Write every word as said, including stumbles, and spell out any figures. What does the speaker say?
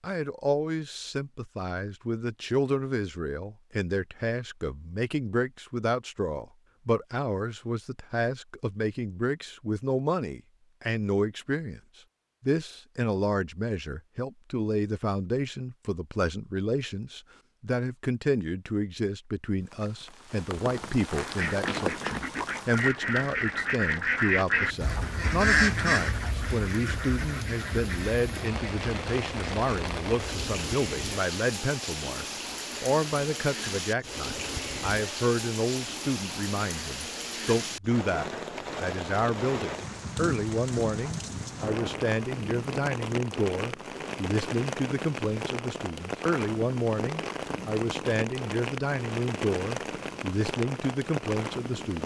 I had always sympathized with the children of Israel in their task of making bricks without straw, but ours was the task of making bricks with no money and no experience. This, in a large measure, helped to lay the foundation for the pleasant relations that have continued to exist between us and the white people in that section, and which now extend throughout the South. Not a few times, when a new student has been led into the temptation of marring the looks of some building by lead pencil marks, or by the cuts of a jackknife, I have heard an old student remind him, "Don't do that. That is our building." Early one morning, I was standing near the dining room door, listening to the complaints of the students. Early one morning, I was standing near the dining room door, listening to the complaints of the students.